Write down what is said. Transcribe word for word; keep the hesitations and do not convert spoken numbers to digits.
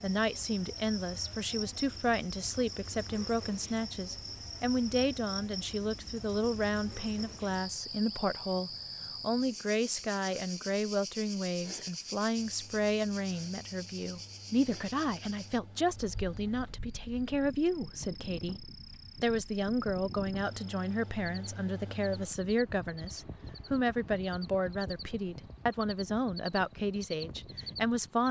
The night seemed endless, for she was too frightened to sleep except in broken snatches, and when day dawned and she looked through the little round pane of glass in the port hole, only grey sky and grey weltering waves and flying spray and rain met her view. "Neither could I, and I felt just as guilty not to be taking care of you," said Katy. There was the young girl going out to join her parents under the care of a severe governess, whom everybody on board rather pitied, had one of his own about Katy's age, and was fond